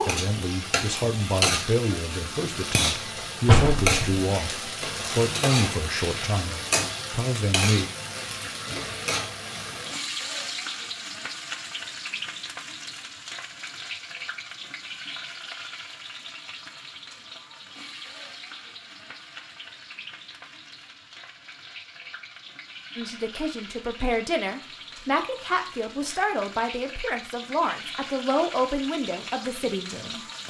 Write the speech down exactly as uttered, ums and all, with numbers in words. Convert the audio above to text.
Evidently, disheartened by the failure of their first attempt, the assaulters drew off, but only for a short time. Tarzan knew. Into the kitchen to prepare dinner, Maggie Hatfield was startled by the appearance of Lawrence at the low open window of the sitting room.